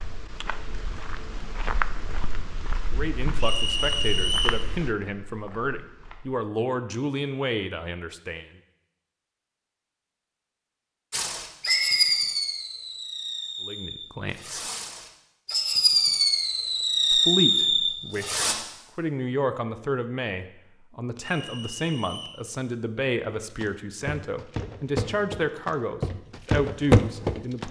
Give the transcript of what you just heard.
Great influx of spectators would have hindered him from averting. You are Lord Julian Wade, I understand. Malignant glance. Fleet wish, quitting New York on the 3rd of May, on the 10th of the same month, ascended the Bay of Espiritu Santo and discharged their cargoes, without dues, in the